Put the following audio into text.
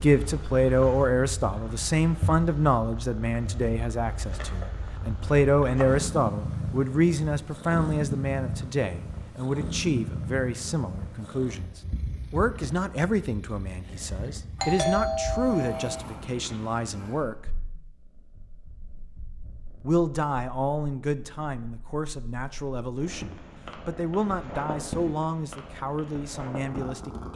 Give to Plato or Aristotle the same fund of knowledge that man today has access to, and Plato and Aristotle would reason as profoundly as the man of today and would achieve very similar conclusions. Work is not everything to a man, he says. It is not true that justification lies in work. Will die all in good time in the course of natural evolution, but they will not die so long as the cowardly, somnambulistic